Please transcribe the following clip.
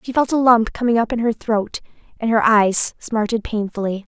She felt a lump coming up in her throat, and her eyes smarted painfully.